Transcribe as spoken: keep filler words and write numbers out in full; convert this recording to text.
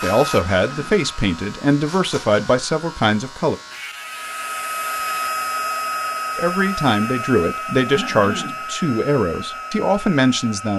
They also had the face painted and diversified by several kinds of color. Every time they drew it, they discharged two arrows. He often mentions them